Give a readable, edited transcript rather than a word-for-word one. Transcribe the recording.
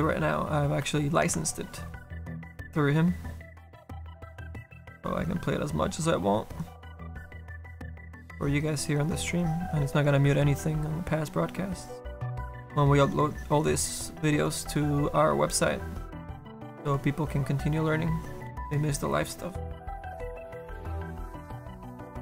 right now. I've actually licensed it through him, so I can play it as much as I want for you guys here on the stream, and it's not gonna mute anything on the past broadcasts when we upload all these videos to our website, so people can continue learning. They miss the live stuff.